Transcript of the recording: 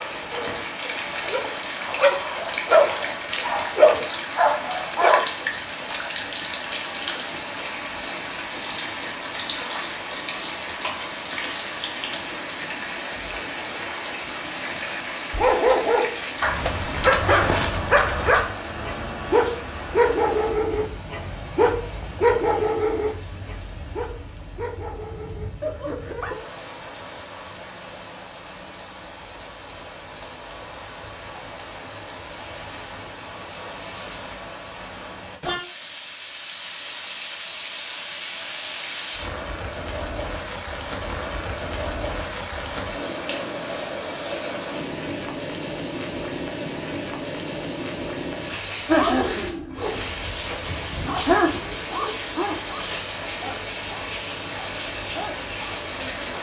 (no speech)